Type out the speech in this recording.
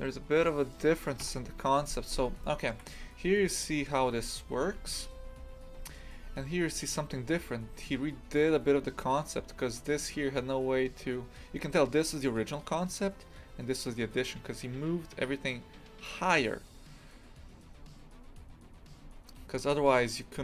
there's a bit of a difference in the concept. So, okay, here you see how this works. And here you see something different. He redid a bit of the concept, because this here had no way to... You can tell this is the original concept, and this was the addition, because he moved everything higher. Because otherwise you couldn't